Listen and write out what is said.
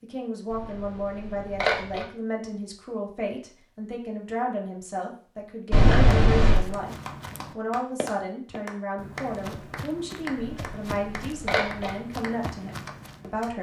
The king was walking one morning by the edge of the lake, lamenting his cruel fate, and thinking of drowning himself, that could give no reason in life, when all of a sudden, turning round the corner, whom should he meet but a mighty decent young man coming up to him. About her